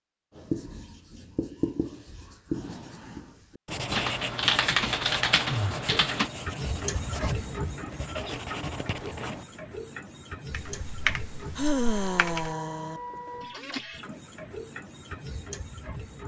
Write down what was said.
(no speech)